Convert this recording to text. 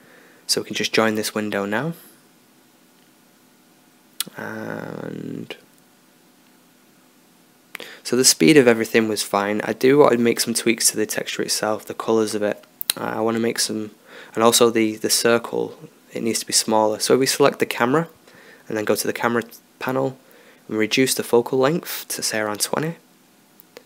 So we can just join this window now, and so the speed of everything was fine. I do want to make some tweaks to the texture itself, the colours of it. I want to make some, and also the circle, it needs to be smaller. So we select the camera and then go to the camera panel and reduce the focal length to say around 20.